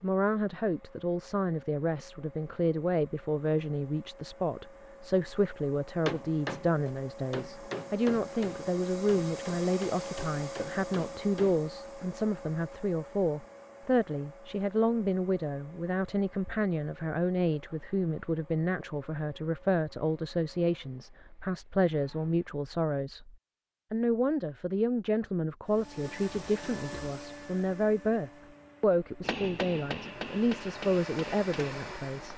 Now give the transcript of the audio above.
Morin had hoped that all sign of the arrest would have been cleared away before Virginie reached the spot. So swiftly were terrible deeds done in those days. I do not think that there was a room which my lady occupied that had not 2 doors, and some of them had 3 or 4. Thirdly, she had long been a widow, without any companion of her own age with whom it would have been natural for her to refer to old associations, past pleasures, or mutual sorrows. And no wonder, for the young gentlemen of quality are treated differently to us from their very birth. Woke, it was full daylight, at least as full as it would ever be in that place.